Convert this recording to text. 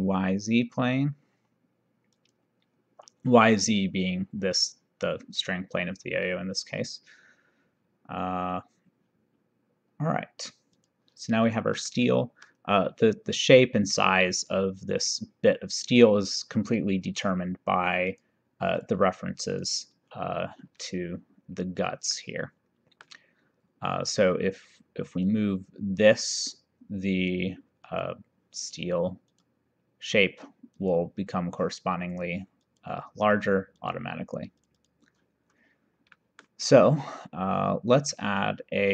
YZ plane, YZ being the strength plane of the yayo in this case. All right, so now we have our steel. The shape and size of this bit of steel is completely determined by the references to the guts here. So if we move this, the steel shape will become correspondingly larger automatically. So let's add a